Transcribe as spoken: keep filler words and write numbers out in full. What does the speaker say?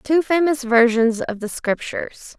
Two famous versions of the scriptures.